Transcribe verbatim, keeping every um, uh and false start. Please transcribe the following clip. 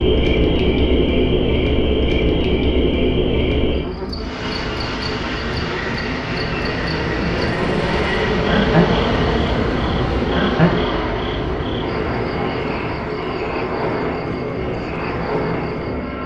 (no speech)